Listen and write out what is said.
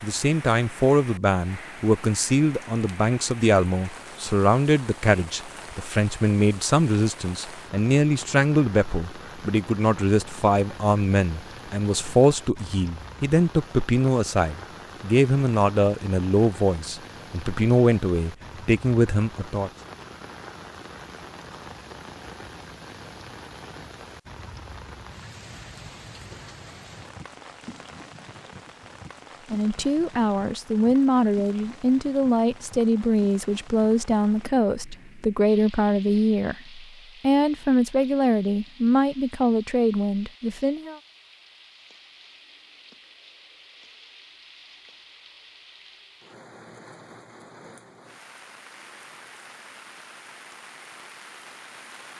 At the same time, 4 of the band, who were concealed on the banks of the Almo, surrounded the carriage. The Frenchman made some resistance and nearly strangled Beppo, but he could not resist 5 armed men and was forced to yield. He then took Peppino aside, gave him an order in a low voice, and Peppino went away, taking with him a torch. And in 2 hours the wind moderated into the light, steady breeze which blows down the coast the greater part of the year, and from its regularity might be called a trade wind. The Finhill